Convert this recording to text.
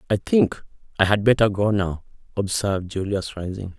"I think I had better go now," observed Julius, rising.